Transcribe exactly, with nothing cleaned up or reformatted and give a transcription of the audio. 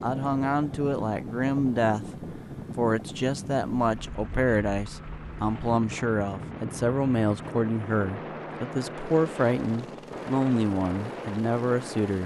I'd hung on to it like grim death, for it's just that much o' paradise I'm plumb sure of. Had several males courting her, but this poor frightened, lonely one had never a suitor.